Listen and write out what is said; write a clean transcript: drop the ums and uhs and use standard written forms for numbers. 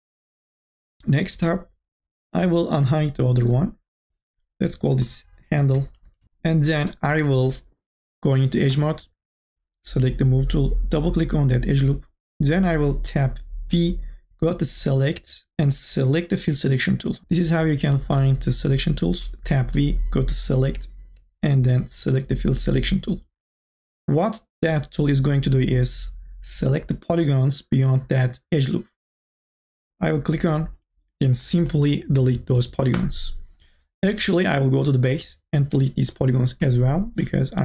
Next up, I will unhide the other one. Let's call this handle. And then I will go into edge mode, select the move tool, double click on that edge loop. Then I will tap V, go to select and select the fill selection tool. This is how you can find the selection tools. Tap V, go to select and then select the fill selection tool. What that tool is going to do is select the polygons beyond that edge loop. I will click on and simply delete those polygons. Actually, I will go to the base and delete these polygons as well because